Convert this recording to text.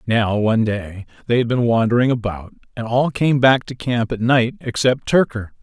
Now, one day, they had been wandering about, and all came back to camp at night except Tyrker.